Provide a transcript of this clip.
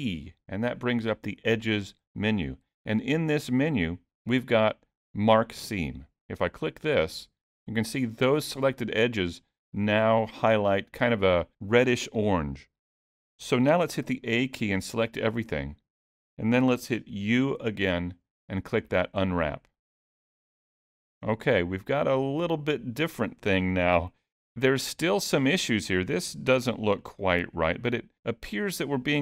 E, and that brings up the Edges menu. And in this menu, we've got Mark Seam. If I click this, you can see those selected edges now highlight kind of a reddish orange. So now let's hit the A key and select everything. And then let's hit U again and click that Unwrap. Okay, we've got a little bit different thing now. There's still some issues here. This doesn't look quite right, but it appears that we're being